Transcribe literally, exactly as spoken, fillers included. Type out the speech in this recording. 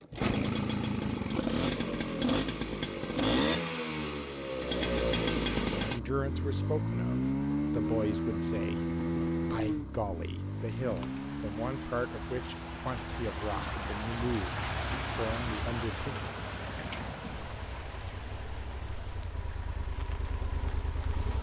Endurance were spoken of, the boys would say. By golly, the hill, from one part of which a quantity of rock had been removed to form the underpinning.